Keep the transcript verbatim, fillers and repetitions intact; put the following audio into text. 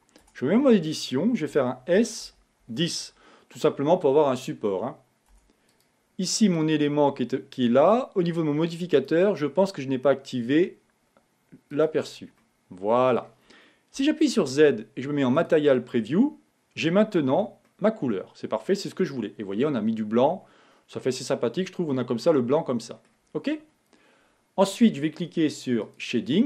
Je mets mon édition, je vais faire un S dix, tout simplement pour avoir un support. Hein. Ici, mon élément qui est, qui est là, au niveau de mon modificateur, je pense que je n'ai pas activé l'aperçu. Voilà. Si j'appuie sur Z et que je me mets en Material Preview, j'ai maintenant ma couleur. C'est parfait, c'est ce que je voulais. Et vous voyez, on a mis du blanc. Ça fait assez sympathique, je trouve. On a comme ça le blanc comme ça. OK ? Ensuite, je vais cliquer sur Shading.